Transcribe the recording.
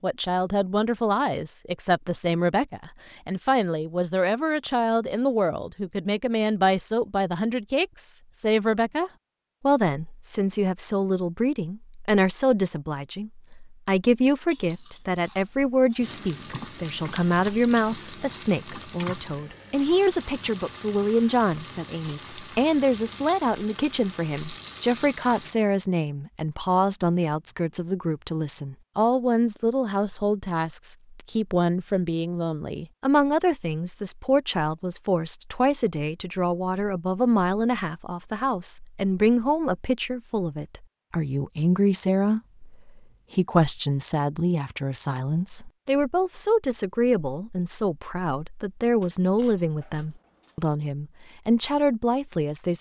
What child had wonderful eyes, except the same Rebecca? And finally, was there ever a child in the world who could make a man buy soap by the 100 cakes, save Rebecca? Well then, since you have so little breeding, and are so disobliging, I give you for gift that at every word you speak, there shall come out of your mouth a snake or a toad. And here's a picture book for William John, said Amy. And there's a sled out in the kitchen for him. Geoffrey caught Sarah's name and paused on the outskirts of the group to listen. All one's little household tasks keep one from being lonely. Among other things, this poor child was forced twice a day to draw water above 1.5 miles off the house and bring home a pitcher full of it. Are you angry, Sarah? He questioned sadly after a silence. They were both so disagreeable and so proud that there was no living with them. On him and chattered blithely as they